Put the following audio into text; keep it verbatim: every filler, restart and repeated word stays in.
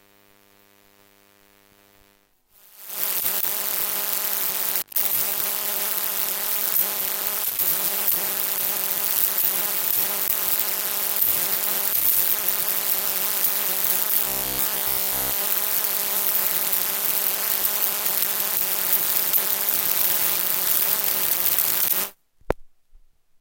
(no speech)